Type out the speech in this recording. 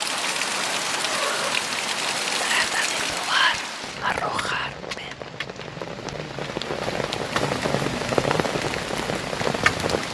Trata de probar arrojarme.